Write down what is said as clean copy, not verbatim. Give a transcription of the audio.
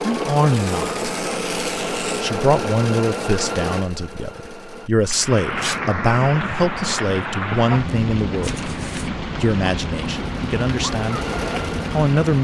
Or not. She brought one little fist down onto the other. You're a slave, a bound, helpless slave to one thing in the world. Your imagination. You can understand how another